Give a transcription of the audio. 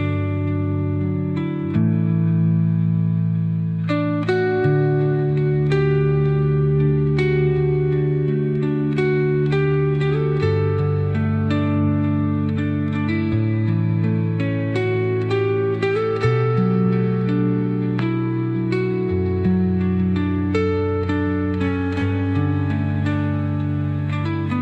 (no speech)